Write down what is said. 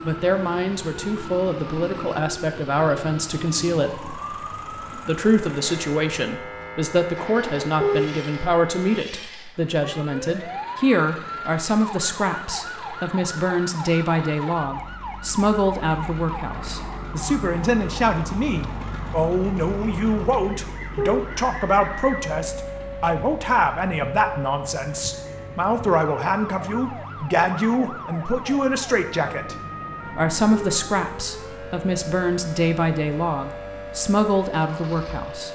But their minds were too full of the political aspect of our offense to conceal it. The truth of the situation is that the court has not been given power to meet it, the judge lamented. Here are some of the scraps of Miss Burns' day-by-day log, smuggled out of the workhouse. The superintendent shouted to me, "Oh, no, you won't. Don't talk about protest. I won't have any of that nonsense. Mouth or I will handcuff you, gag you, and put you in a straitjacket." Are some of the scraps of Miss Burns' day-by-day log, smuggled out of the workhouse.